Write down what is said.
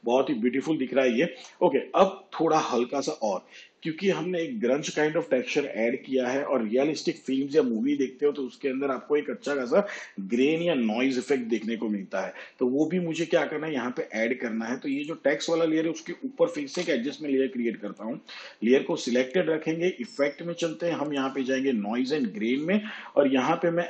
बहुत ही ब्यूटीफुल दिख रहा है ये। ओके, अब थोड़ा हल्का सा और, क्योंकि हमने एक ग्रंज काइंड ऑफ टेक्सचर ऐड किया है और रियलिस्टिक फिल्म्स या मूवी देखते हो तो उसके अंदर आपको एक अच्छा खासा ग्रेन या नॉइज इफेक्ट देखने को मिलता है, तो वो भी मुझे क्या करना है यहाँ पे ऐड करना है। तो ये जो टेक्स्ट वाला लेयर है उसके ऊपर फिर से एक एडजस्टमेंट लेयर क्रिएट करता हूँ। लेयर को सिलेक्टेड रखेंगे, इफेक्ट में चलते हैं, हम यहाँ पे जाएंगे नॉइज एंड ग्रेन में और यहाँ पे मैं